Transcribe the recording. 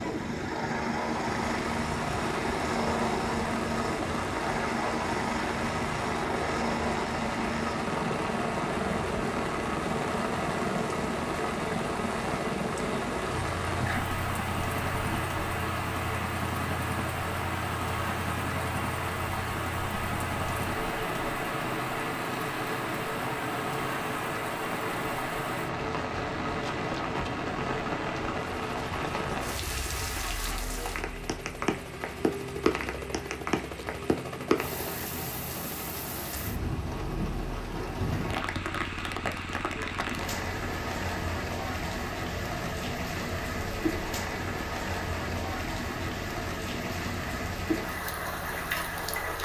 (no speech)